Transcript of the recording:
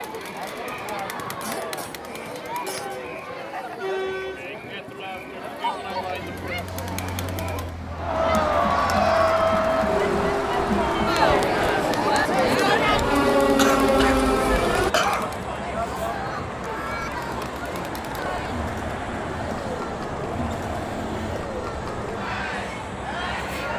(no speech)